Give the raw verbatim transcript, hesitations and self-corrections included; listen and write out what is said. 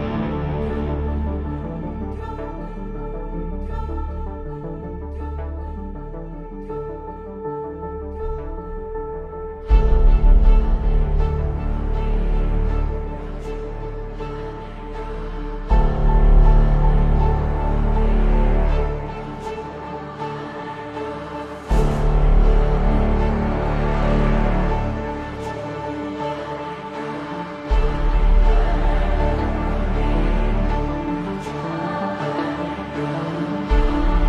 (no speech)